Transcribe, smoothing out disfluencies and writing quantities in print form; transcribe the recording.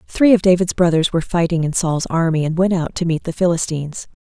3 of David's brothers were fighting in Saul's army and went out to meet the Philistines.